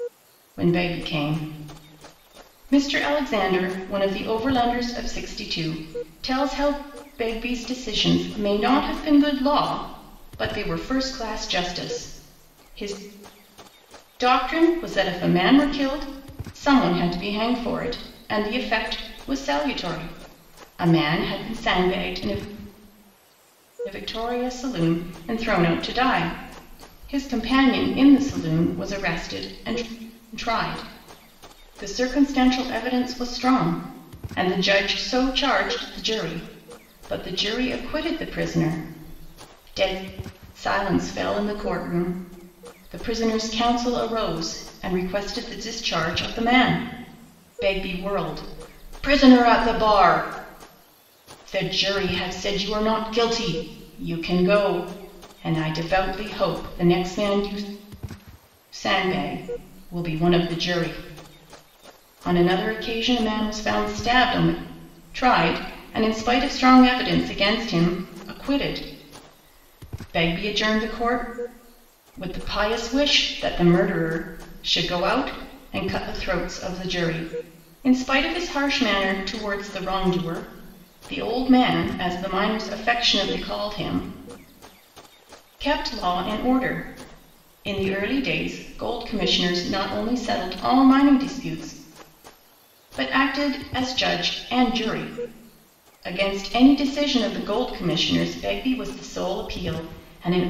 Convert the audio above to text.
when baby came. Mr. Alexander, one of the overlanders of 62, tells how Begbie's decisions may not have been good law, but they were first-class justice. His doctrine was that if a man were killed, someone had to be hanged for it, and the effect was salutary. A man had been sandbagged in a Victoria saloon and thrown out to die. His companion in the saloon was arrested and tried. The circumstantial evidence was strong, and the judge so charged the jury, but the jury acquitted the prisoner. Dead silence fell in the courtroom. The prisoner's counsel arose and requested the discharge of the man. Begbie whirled. "Prisoner at the bar! The jury have said you are not guilty. You can go, and I devoutly hope the next man you sandbag will be one of the jury." On another occasion, a man was found stabbed tried, and in spite of strong evidence against him, acquitted. Begbie adjourned the court with the pious wish that the murderer should go out and cut the throats of the jury. In spite of his harsh manner towards the wrongdoer, the old man, as the miners affectionately called him, kept law and order. In the early days, gold commissioners not only settled all mining disputes, but acted as judge and jury. Against any decision of the gold commissioners, Begbie was the sole appeal, and in